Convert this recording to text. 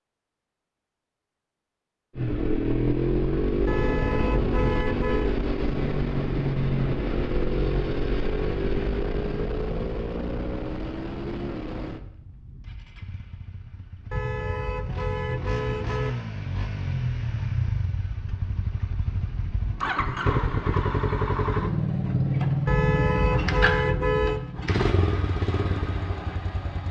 (no speech)